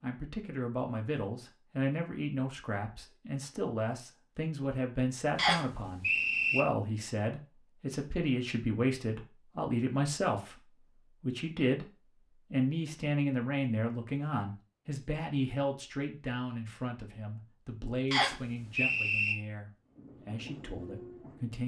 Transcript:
I'm particular about my victuals, and I never eat no scraps, and still less things what have been sat down upon. Well, he said, it's a pity it should be wasted. I'll eat it myself. Which he did, and me standing in the rain there looking on. His bat he held straight down in front of him, the blade swinging gently in the air. As she told it,